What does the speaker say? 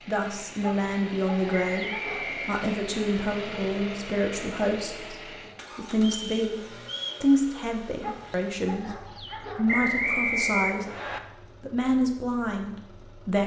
Thus, in the land beyond the grey, our ever too impalpable spiritual hosts, the things to be, things that have been, generations, who might have prophesied, but man is blind.